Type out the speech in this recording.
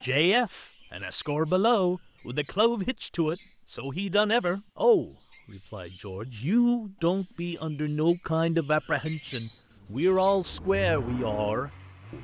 "JF, and a score below, with a clove hitched to it, so he done ever." "Oh," replied George, "you don't be under no kind of apprehension. We're all square, we are."